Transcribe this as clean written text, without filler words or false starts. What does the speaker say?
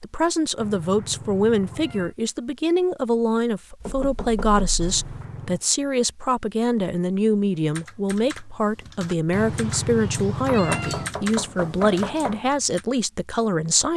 The presence of the Votes for Women figure is the beginning of a line of photoplay goddesses that serious propaganda in the new medium will make part of the American spiritual hierarchy. Used for a bloody head has at least the color and size